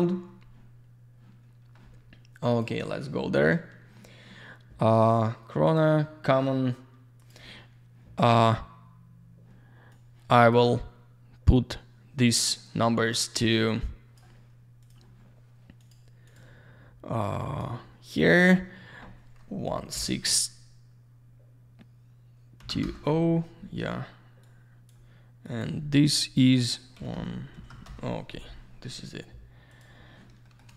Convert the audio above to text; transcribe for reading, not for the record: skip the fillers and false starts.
Okay, let's go there. Corona, common. I will put these numbers to here. 1620, yeah, and this is one. Okay, this is it.